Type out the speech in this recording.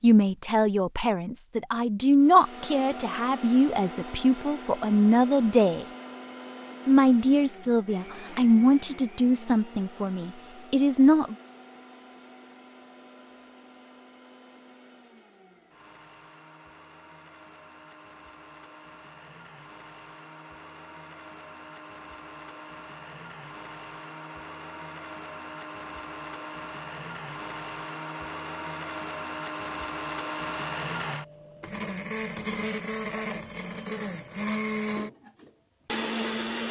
You may tell your parents that I do not care to have you as a pupil for another day." "My dear Sylvia, I want you to do something for me. It is not